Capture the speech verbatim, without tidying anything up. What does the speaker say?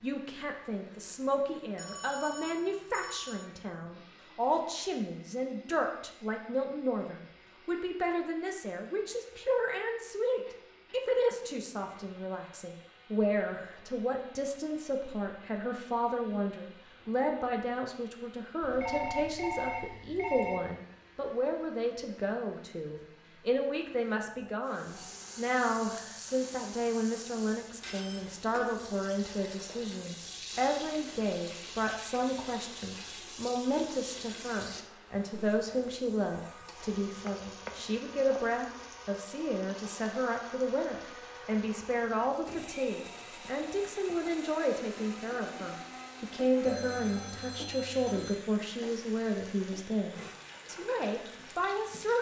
You can't think the smoky air of a manufacturing town, all chimneys and dirt like Milton Northern, would be better than this air, which is pure and sweet. If it is too soft and relaxing. Where, to what distance apart had her father wandered, led by doubts which were to her temptations of the evil one? But where were they to go to? In a week they must be gone. Now, since that day when Mister Lennox came and startled her into a decision, every day brought some question, momentous to her and to those whom she loved, to be settled. She would get a breath of sea air to set her up for the winter, and be spared all the fatigue, and Dixon would enjoy taking care of her. He came to her and touched her shoulder before she was aware that he was there. To-night, by a certain